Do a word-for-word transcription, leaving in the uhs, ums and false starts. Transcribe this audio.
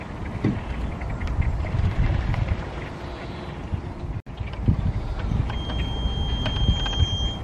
(no speech)